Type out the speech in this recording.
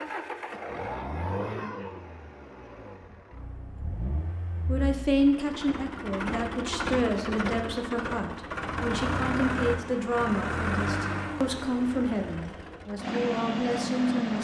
Would I fain catch an echo of that which stirs in the depths of her heart, when she contemplates the drama of her destiny, those come from heaven, as all our blessings and